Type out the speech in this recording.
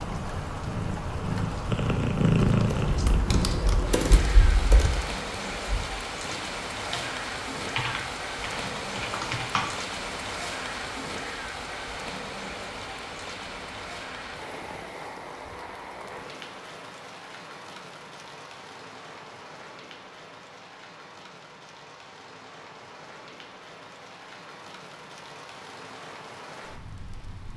(no speech)